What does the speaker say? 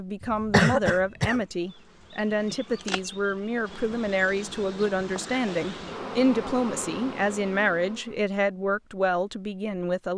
become the mother of amity, and antipathies were mere preliminaries to a good understanding. In diplomacy, as in marriage, it had worked well to begin with a